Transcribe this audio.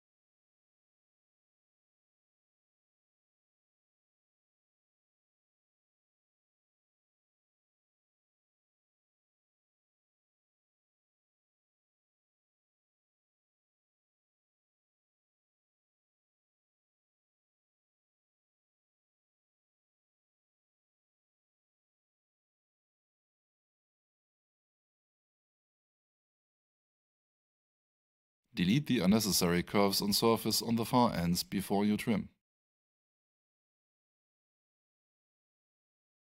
Delete the unnecessary curves on surface on the far ends before you trim.